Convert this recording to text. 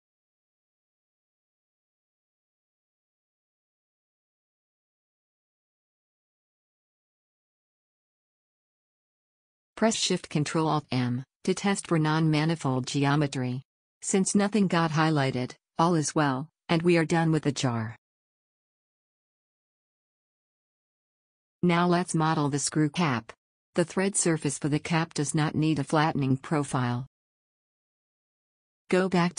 Press Shift-Ctrl-Alt-M to test for non-manifold geometry. Since nothing got highlighted, all is well, and we are done with the jar. Now let's model the screw cap. The thread surface for the cap does not need a flattening profile. Go back